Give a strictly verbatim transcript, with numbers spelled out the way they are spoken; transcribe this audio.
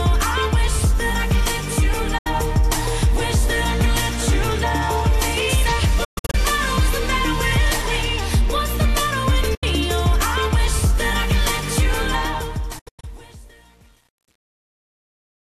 (no speech)